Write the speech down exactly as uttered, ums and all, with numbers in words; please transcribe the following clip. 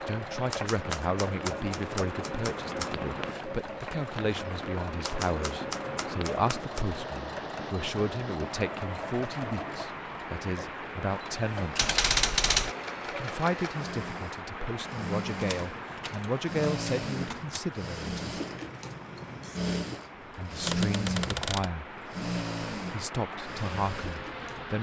Joe tried to reckon how long it would be before he could purchase the fiddle, but the calculation was beyond his powers, so he asked the postman, who assured him it would take him forty weeks, that is, about ten months. He confided his difficulty to postman Roger Gale, and Roger Gale said he would consider the matter. And the strains of the choir. He stopped to hearken. Then